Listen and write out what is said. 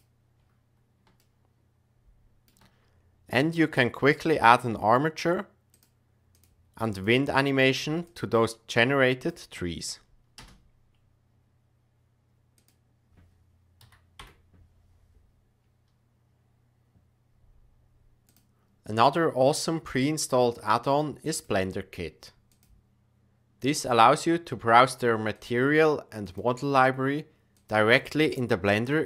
And you can quickly add an armature and wind animation to those generated trees. Another awesome pre-installed add-on is BlenderKit. This allows you to browse their material and model library directly in the Blender